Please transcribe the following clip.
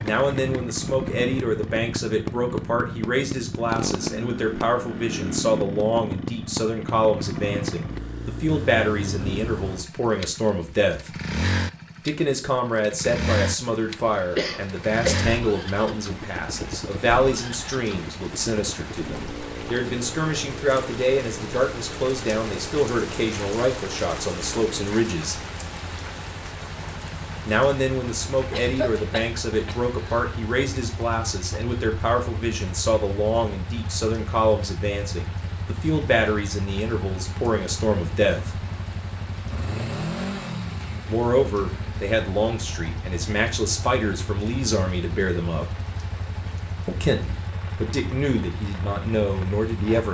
Now and then when the smoke eddied or the banks of it broke apart, he raised his glasses, and with their powerful vision saw the long and deep Southern columns advancing, the field batteries in the intervals pouring a storm of death. Dick and his comrades sat by a smothered fire, and the vast tangle of mountains and passes, of valleys and streams, looked sinister to them. There had been skirmishing throughout the day, and as the darkness closed down, they still heard occasional rifle shots on the slopes and ridges. Now and then when the smoke eddied or the banks of it broke apart, he raised his glasses, and with their powerful vision saw the long and deep Southern columns advancing, the field batteries in the intervals pouring a storm of death. Moreover, they had Longstreet and his matchless fighters from Lee's army to bear them up. But Dick knew that he did not know, nor did he ever